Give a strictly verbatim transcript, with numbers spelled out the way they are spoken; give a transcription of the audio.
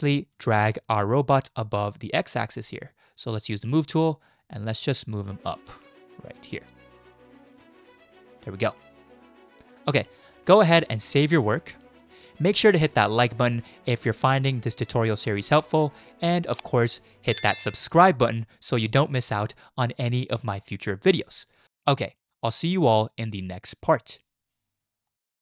simply drag our robot above the x-axis here. So let's use the move tool and let's just move him up right here. There we go. Okay, go ahead and save your work. Make sure to hit that like button if you're finding this tutorial series helpful, and of course, hit that subscribe button so you don't miss out on any of my future videos. Okay, I'll see you all in the next part.